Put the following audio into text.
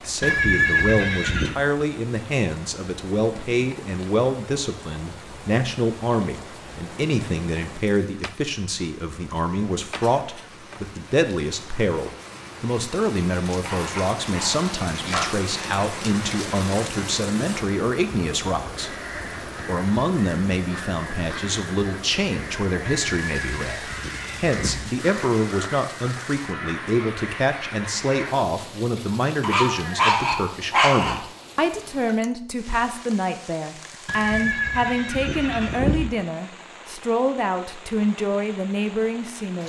The safety of the realm was entirely in the hands of its well-paid and well-disciplined national army, and anything that impaired the efficiency of the army was fraught with the deadliest peril. The most thoroughly metamorphosed rocks may sometimes be traced out into unaltered sedimentary or igneous rocks, or among them may be found patches of little change where their history may be read. Hence, the Emperor was not unfrequently able to catch and slay off one of the minor divisions of the Turkish army. I determined to pass the night there, and, having taken an early dinner, strolled out to enjoy the neighboring scenery.